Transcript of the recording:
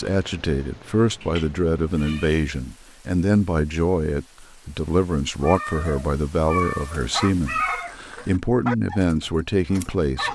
agitated, first by the dread of an invasion, and then by joy at the deliverance wrought for her by the valor of her seamen. Important events were taking place